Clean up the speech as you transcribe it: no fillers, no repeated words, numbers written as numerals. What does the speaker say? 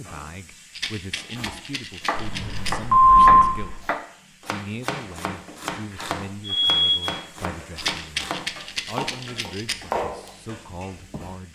bag, with its indisputable proof of some person's guilt, we made our way through the familiar corridor by the dressing room, out under the roof of this so-called large